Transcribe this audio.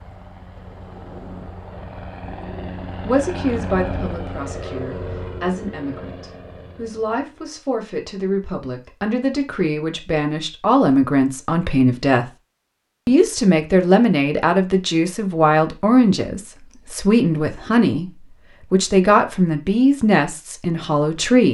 was accused by the public prosecutor as an emigrant, whose life was forfeit to the Republic under the decree which banished all immigrants on pain of death. They used to make their lemonade out of the juice of wild oranges, sweetened with honey, which they got from the bees' nests in hollow trees.